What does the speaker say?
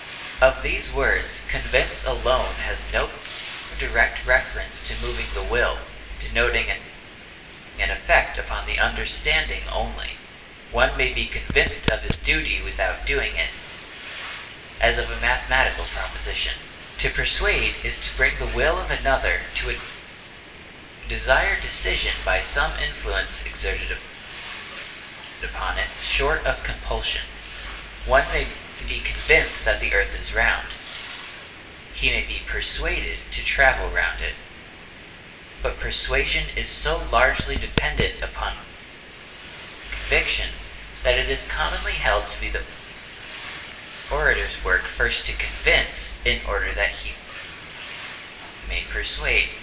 Of these words, convince alone has no direct reference to moving the will, denoting an effect upon the understanding only. One may be convinced of his duty without doing it, as of a mathematical proposition. To persuade is to bring the will of another to a desired decision by some influence exerted upon it, short of compulsion. One may be convinced that the earth is round. He may be persuaded to travel round it. But persuasion is so largely dependent upon conviction that it is commonly held to be the orator's work first to convince in order that he may persuade.